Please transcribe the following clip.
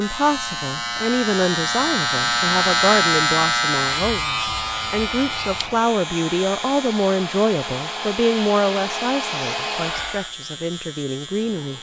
impossible and even undesirable to have a garden in blossom or always, and groups of flower beauty are all the more enjoyable for being more or less isolated by stretches of intervening greenery.